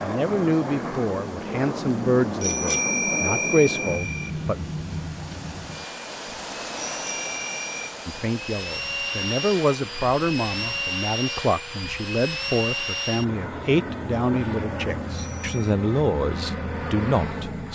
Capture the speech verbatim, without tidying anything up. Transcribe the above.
I never knew before what handsome birds they were, not graceful, but faint yellow. There never was a prouder mamma than Madam Cluck when she led forth her family of eight downy little chicks. The laws do not